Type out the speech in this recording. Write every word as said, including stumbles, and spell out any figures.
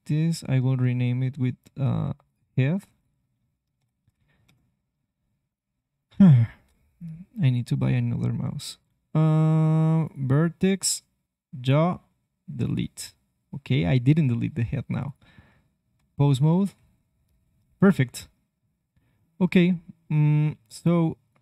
this I will rename it with uh, head. I need to buy another mouse. Uh, vertex, jaw, delete. Okay, I didn't delete the head now. Pose mode. Perfect. Okay, mm, so